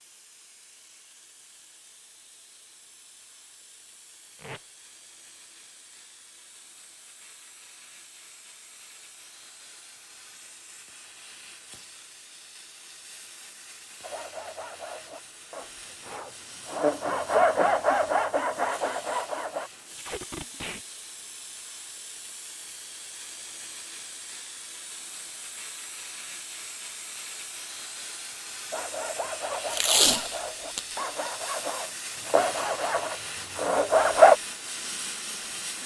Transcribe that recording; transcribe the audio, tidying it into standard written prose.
(no speech)